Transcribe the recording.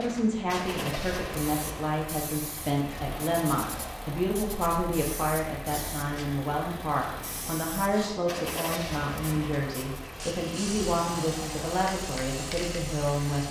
Jefferson's happy and perfect domestic life has been spent at Glenmont, a beautiful property acquired at that time in Llewellyn Park on the higher slopes of Orange Mountain, New Jersey, with an easy walking distance of a laboratory at the foot of the hill in West